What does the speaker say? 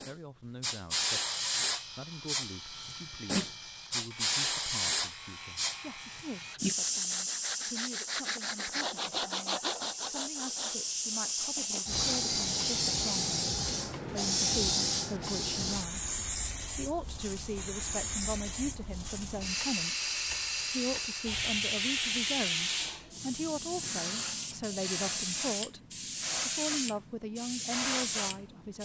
Very often, no doubt, but Madame Gordeloup, if you please, we will be future parts of the future. Yes, of course, said Fanny, who knew that something unpleasant was coming, something as to which she might probably be called upon to differ from those plain behaviours over which she laughed. He ought to receive the respect and honour due to him from his own tenants. He ought to sleep under a roof of his own, and he ought also, so ladies often thought, to fall in love with a young embryo bride of his